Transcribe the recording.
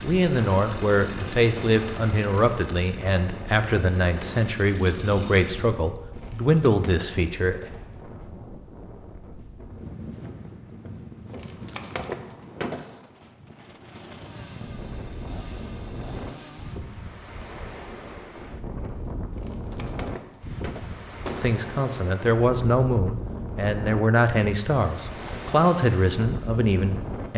We in the north, where the faith lived uninterruptedly and after the 9th century with no great struggle, dwindled this feature things consonant. There was no moon, and there were not any stars. Clouds had risen of an even